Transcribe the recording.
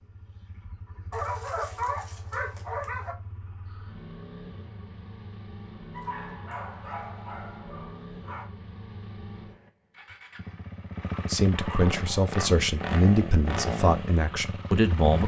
seemed to quench her self-assertion and independence of thought and action. Would it involve